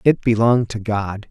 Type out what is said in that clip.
It belonged to God.